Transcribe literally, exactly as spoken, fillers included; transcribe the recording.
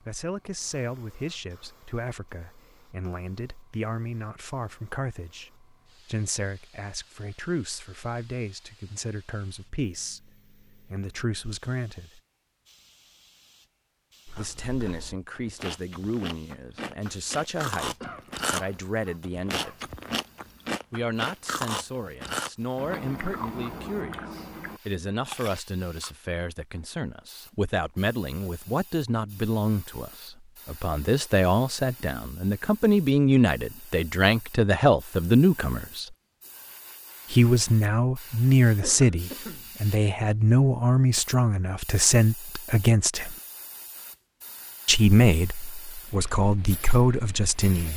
Basilicus sailed with his ships to Africa and landed the army not far from Carthage. Genseric asked for a truce for five days to consider terms of peace, and the truce was granted. His tenderness increased as they grew in years, and to such a height that I dreaded the end of it. We are not censorious, nor impertinently curious. It is enough for us to notice affairs that concern us, without meddling with what does not belong to us. Upon this they all sat down, and the company being united, they drank to the health of the newcomers. He was now near the city, and they had no army strong enough to send against him. Which he made was called the Code of Justinian.